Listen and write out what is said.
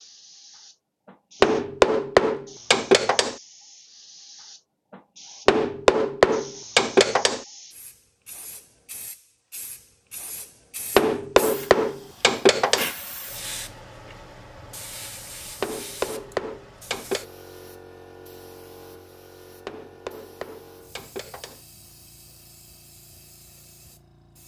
(no speech)